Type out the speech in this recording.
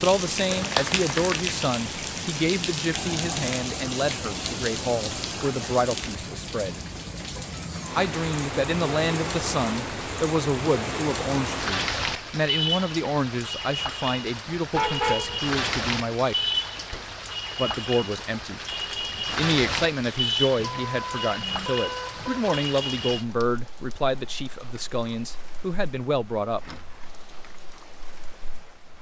But all the same, as he adored his son, he gave the gypsy his hand and led her to the great hall, where the bridal feast was spread. I dreamed that in the land of the sun there was a wood full of orange trees, and that in one of the oranges I should find a beautiful princess who was to be my wife. But the gourd was empty. In the excitement of his joy he had forgotten to fill it. "Good morning, lovely golden bird," replied the chief of the scullions, who had been well brought up.